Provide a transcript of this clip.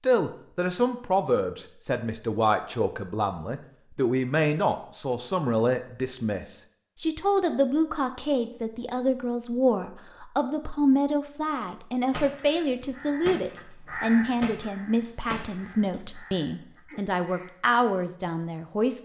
"Still, there are some proverbs," said Mr. Whitechoker blandly, "that we may not so summarily dismiss." She told of the blue cockades that the other girls wore, of the palmetto flag, and of her failure to salute it, and handed him Miss Patten's note. And I worked hours down there hoisting